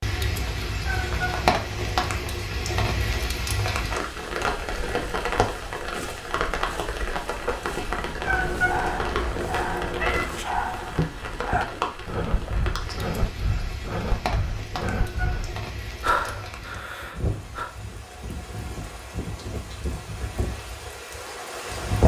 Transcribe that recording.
(no speech)